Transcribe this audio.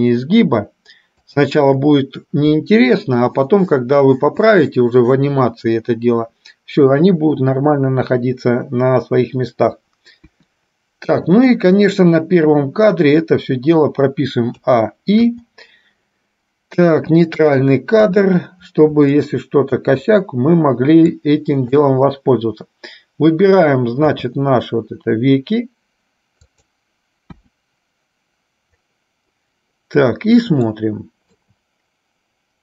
изгиба. Сначала будет неинтересно, а потом, когда вы поправите уже в анимации это дело, все, они будут нормально находиться на своих местах. Так, ну и, конечно, на первом кадре это все дело пропишем АИ. Так, нейтральный кадр, чтобы, если что-то косяк, мы могли этим делом воспользоваться. Выбираем, значит, наши вот это веки. Так, и смотрим.